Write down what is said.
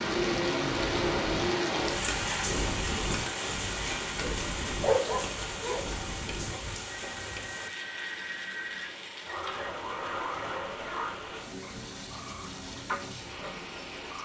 (no speech)